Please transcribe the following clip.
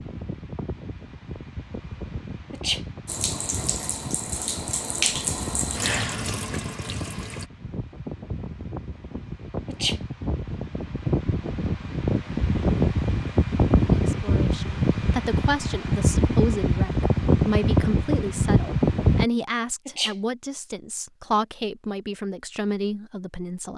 That the question of the supposed wreck might be completely settled, and he asked at what distance Claw Cape might be from the extremity of the peninsula.